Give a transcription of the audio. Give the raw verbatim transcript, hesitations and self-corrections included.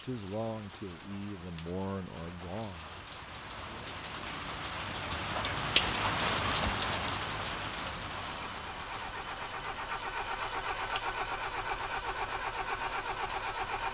'Tis long till eve and morn are gone.